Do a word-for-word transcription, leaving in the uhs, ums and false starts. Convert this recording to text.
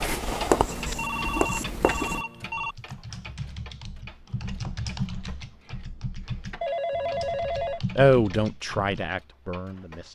Oh, don't try to act burn the mist.